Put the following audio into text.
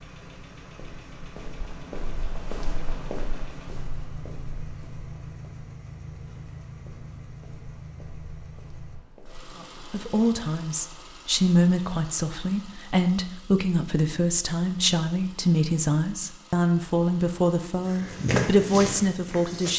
"Of all times," she murmured quite softly, and, looking up for the first time, shyly, to meet his eyes, the sun falling before the foe, but her voice never faltered as